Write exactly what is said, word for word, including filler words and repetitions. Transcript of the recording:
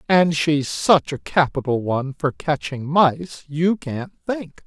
And she's such a capital one for catching mice you can't think.